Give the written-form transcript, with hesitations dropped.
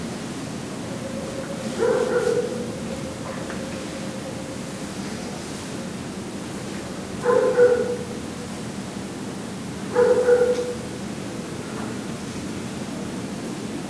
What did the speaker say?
(no speech)